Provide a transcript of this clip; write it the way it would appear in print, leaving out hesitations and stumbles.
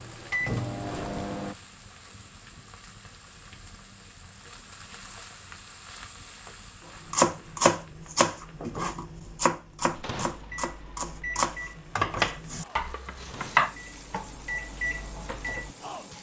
(no speech)